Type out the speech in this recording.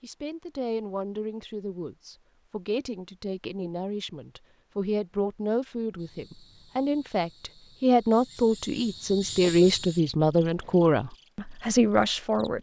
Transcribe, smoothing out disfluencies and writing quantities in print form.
He spent the day in wandering through the woods, forgetting to take any nourishment, for he had brought no food with him, and in fact he had not thought to eat since the arrest of his mother and Cora. As he rushed forward,